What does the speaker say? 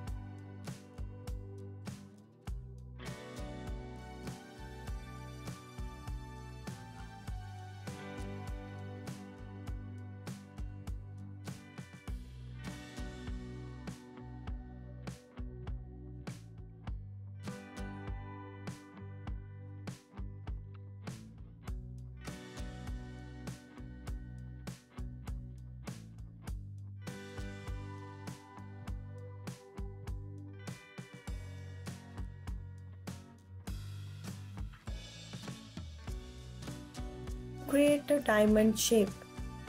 Create a diamond shape.